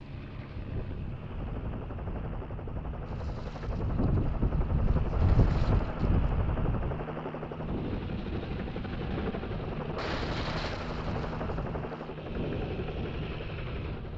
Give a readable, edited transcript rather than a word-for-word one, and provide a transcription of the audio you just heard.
(no speech)